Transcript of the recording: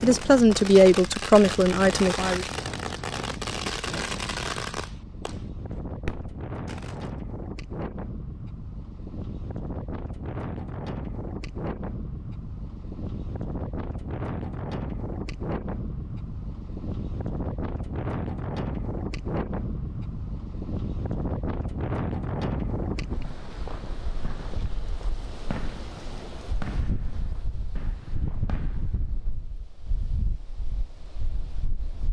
It is pleasant to be able to chronicle an item if I...